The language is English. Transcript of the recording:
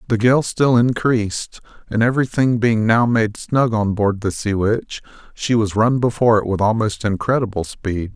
The gale still increased, and everything being now made snug on board the Sea Witch, she was run before it with almost incredible speed.